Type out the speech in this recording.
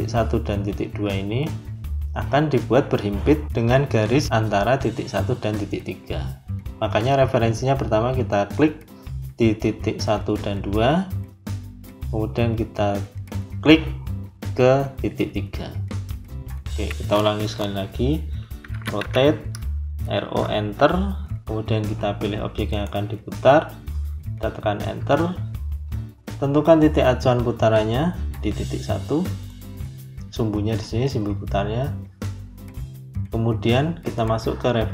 1 dan titik 2 ini akan dibuat berhimpit dengan garis antara titik 1 dan titik 3. Makanya referensinya pertama kita klik di titik 1 dan 2, kemudian kita klik ke titik 3. Oke, kita ulangi sekali lagi, rotate, RO enter, kemudian kita pilih objek yang akan diputar, kita tekan enter, tentukan titik acuan putarannya di titik 1, sumbunya di sini, simbol putarnya, kemudian kita masuk ke referensi.